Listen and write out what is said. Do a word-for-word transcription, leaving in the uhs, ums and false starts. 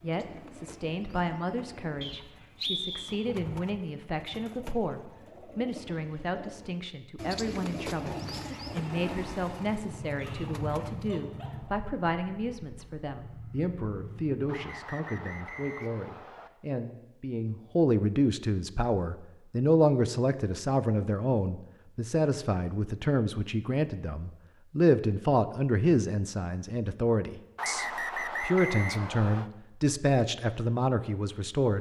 Yet, sustained by a mother's courage, she succeeded in winning the affection of the poor, ministering without distinction to everyone in trouble, and made herself necessary to the well-to-do by providing amusements for them. The Emperor Theodosius conquered them with great glory, and, being wholly reduced to his power, they no longer selected a sovereign of their own, but satisfied with the terms which he granted them, lived and fought under his ensigns and authority. Puritans, in turn, dispatched after the monarchy was restored,